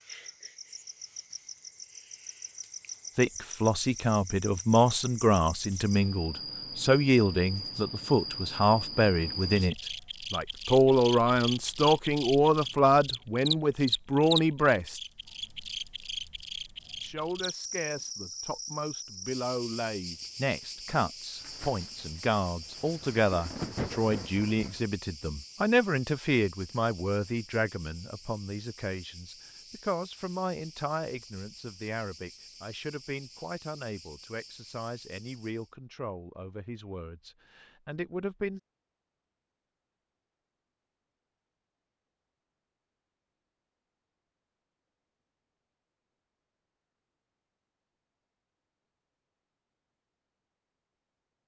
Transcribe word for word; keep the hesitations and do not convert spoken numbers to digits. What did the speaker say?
thick flossy carpet of moss and grass intermingled, so yielding that the foot was half buried within it. Like tall Orion stalking o'er the flood, when with his brawny breast shoulder scarce the topmost billow laid. Next, cuts, points and guards, all together, Troy duly exhibited them. I never interfered with my worthy dragoman upon these occasions, because from my entire ignorance of the Arabic, I should have been quite unable to exercise any real control over his words, and it would have been